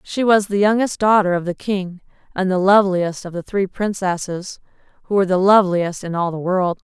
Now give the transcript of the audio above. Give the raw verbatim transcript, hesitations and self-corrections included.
She was the youngest daughter of the king, and the loveliest of the three princesses, who were the loveliest in all the world.